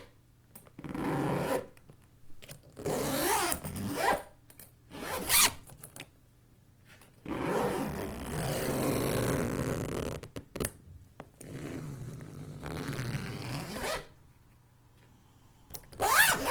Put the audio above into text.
(no speech)